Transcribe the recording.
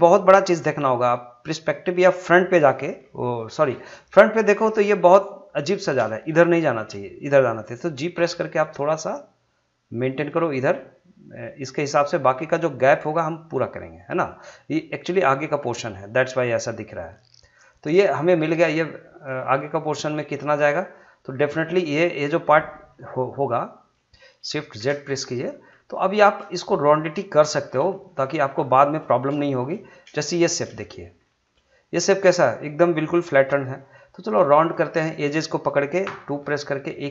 बहुत बड़ा चीज़ देखना होगा। आप पर्सपेक्टिव या फ्रंट पे जाके फ्रंट पे देखो तो ये बहुत अजीब सा जा रहा है, इधर नहीं जाना चाहिए, इधर जाना चाहिए। तो जी प्रेस करके आप थोड़ा सा मेंटेन करो इधर, इसके हिसाब से बाकी का जो गैप होगा हम पूरा करेंगे, है ना। ये एक्चुअली आगे का पोर्शन है, दैट्स वाई ऐसा दिख रहा है। तो ये हमें मिल गया। ये आगे का पोर्शन में कितना जाएगा, तो डेफिनेटली ये जो पार्ट होगा, शिफ्ट जेड प्रेस कीजिए। तो अभी आप इसको रॉन्डिटी कर सकते हो ताकि आपको बाद में प्रॉब्लम नहीं होगी। जैसे ये शेप देखिए, ये शेप कैसा है, एकदम बिल्कुल फ्लैटन है। तो चलो राउंड करते हैं, एजेस को पकड़ के 2 प्रेस करके